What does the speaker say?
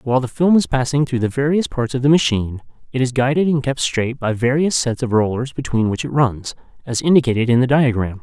While the film is passing through the various parts of the machine, it is guided and kept straight by various sets of rollers between which it runs, as indicated in the diagram.